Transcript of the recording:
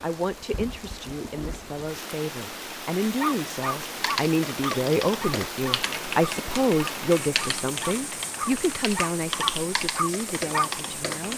I want to interest you in this fellow's favor, and in doing so, I mean to be very open with you. I suppose you'll give for something. You can come down, I suppose, with me the day after tomorrow.